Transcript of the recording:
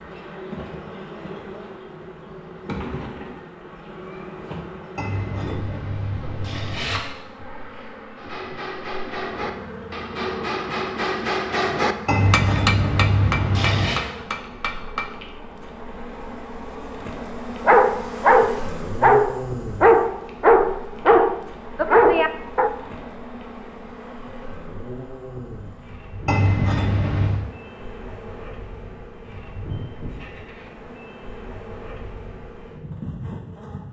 (no speech)